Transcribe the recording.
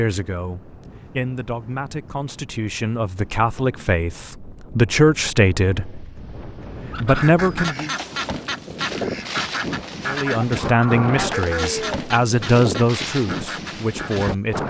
Years ago, in the dogmatic constitution of the Catholic faith, the Church stated, "But never can we fully understanding mysteries as it does those truths which form its